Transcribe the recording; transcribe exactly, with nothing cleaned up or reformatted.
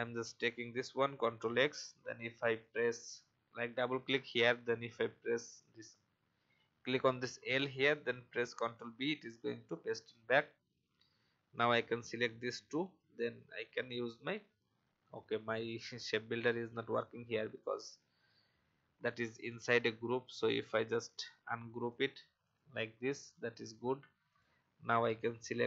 I'm just taking this one, Control X. Then if I press like double click here, then if I press this, click on this L here, then press Control B, it is going to paste it back. Now I can select this two, then I can use my, okay, my shape builder is not working here because that is inside a group. So if I just ungroup it like this, that is good. Now I can select